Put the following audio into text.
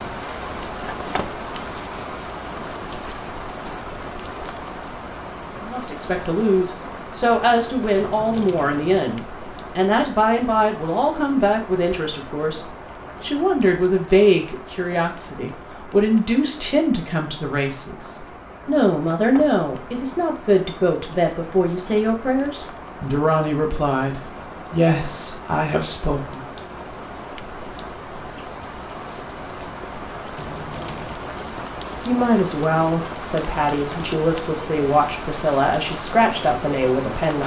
Must expect to lose, so as to win all the more in the end. And that by and by will all come back with interest, of course. She wondered with a vague curiosity what induced him to come to the races. "No, Mother, no. It is not good to go to bed before you say your prayers." Dorani replied, "Yes, I have spoken." "You might as well," said Patty, and she listlessly watched Priscilla as she scratched out the name with a penknife.